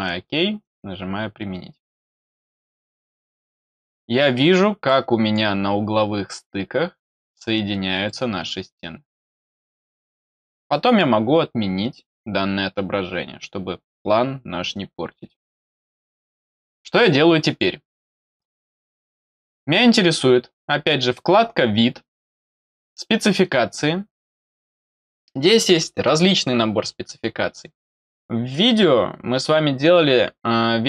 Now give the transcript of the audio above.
ОК, нажимаю «Применить». Я вижу, как у меня на угловых стыках соединяются наши стены. Потом я могу отменить данное отображение, чтобы план наш не портить. Что я делаю теперь? Меня интересует, опять же, вкладка «Вид», «Спецификации». Здесь есть различный набор спецификаций. В видео мы с вами делали